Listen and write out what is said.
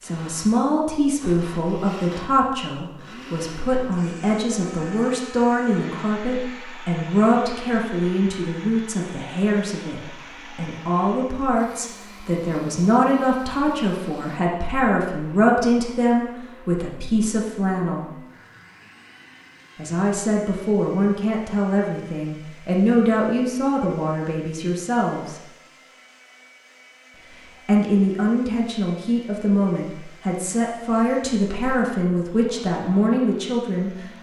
So a small teaspoonful of the topcho was put on the edges of the worst thorn in the carpet and rubbed carefully into the roots of the hairs of it, and all the parts that there was not enough topcho for had paraffin rubbed into them with a piece of flannel. As I said before, one can't tell everything, and no doubt you saw the water babies yourselves. And in the unintentional heat of the moment had set fire to the paraffin with which that morning the children